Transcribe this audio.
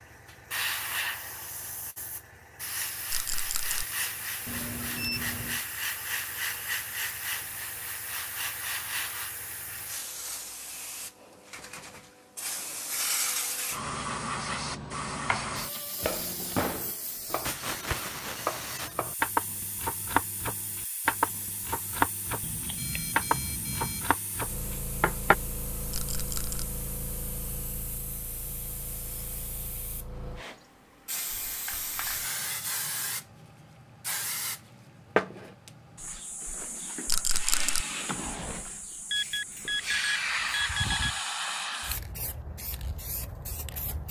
(no speech)